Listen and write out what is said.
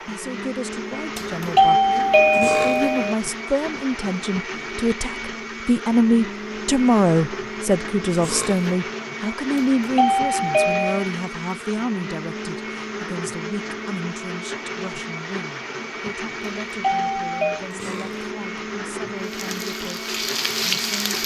be so good as to write General Barclay an statement of my firm intention to attack the enemy tomorrow, said Kutuzov sternly. How can they need reinforcements when you already have half the army directed against a weak, unentrenched Russian wing? They attacked the left of Napoleon against the left flank and several times approached in the same